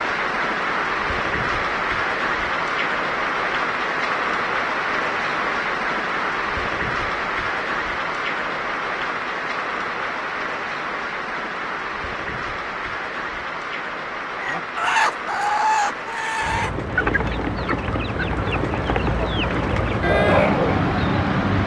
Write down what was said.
(no speech)